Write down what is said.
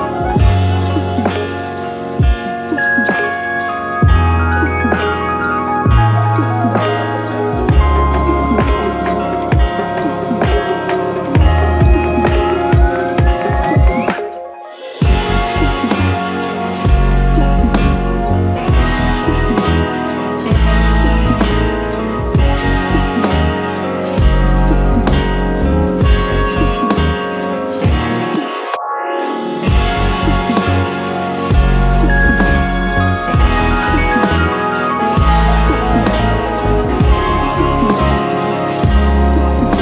(no speech)